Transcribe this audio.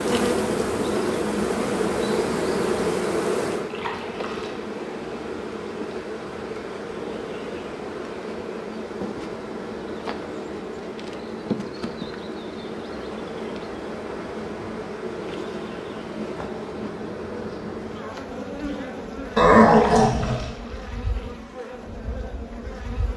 (no speech)